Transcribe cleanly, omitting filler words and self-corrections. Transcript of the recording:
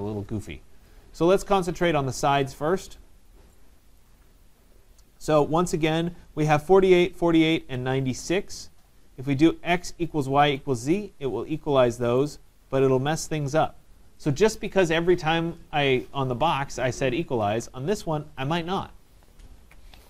a little goofy. So let's concentrate on the sides first. So once again, we have 48, 48, and 96. If we do x equals y equals z, it will equalize those, but it'll mess things up. So just because every time on the box I said equalize, on this one I might not.